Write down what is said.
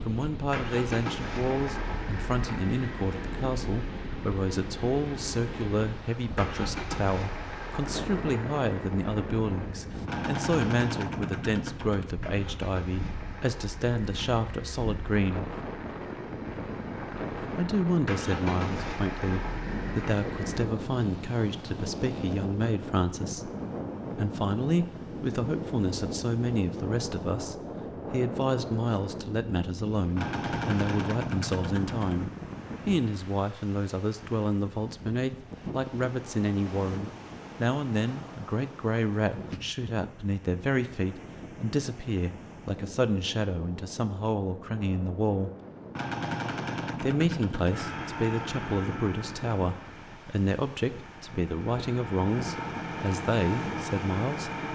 From one part of these ancient walls, and fronting an inner court of the castle, arose a tall, circular, heavy buttressed tower, considerably higher than the other buildings, and so mantled with a dense growth of aged ivy, as to stand the shaft a solid green. "I do wonder," said Miles, quaintly, "that thou couldst ever find the courage to bespeak a young maid, Francis." And finally, with the hopefulness of so many of the rest of us, he advised Miles to let matters alone, and they would right themselves in time. He and his wife and those others dwell in the vaults beneath, like rabbits in any warren. Now and then a great grey rat would shoot out beneath their very feet and disappear like a sudden shadow into some hole or cranny in the wall. Their meeting place to be the chapel of the Brutus Tower, and their object to be the righting of wrongs, as they, said Miles,